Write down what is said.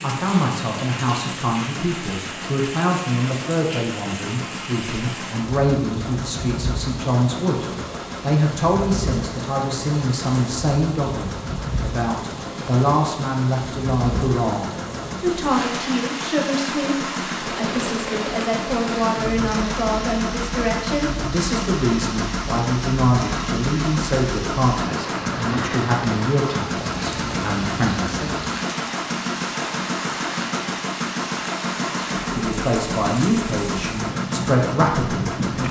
I found myself in a house of kindly people who had found me on the third day wandering, weeping and raving through the streets of St. John's Wood. They have told me since that I was singing some insane doggerel about "the last man left alive, hurrah." "Who taught it to you, sugar sweet?" I persisted as I poured water in on the dog under this direction. This is the reason why we demanded the leading Soviet parties, in which we had no real capitals, and frankly said replaced by a new coalition, spread rapidly